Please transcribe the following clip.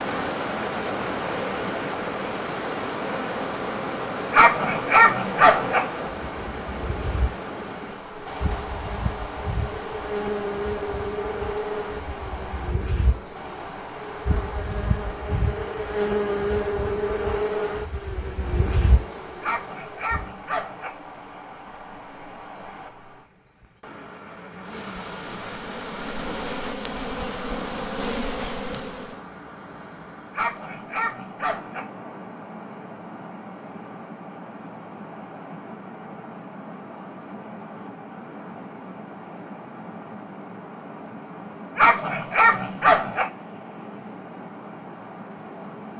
(no speech)